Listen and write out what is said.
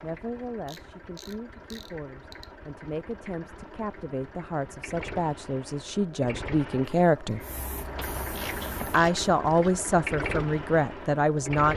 Nevertheless, she continued to keep orders and to make attempts to captivate the hearts of such bachelors as she judged weak in character. I shall always suffer from regret that I was not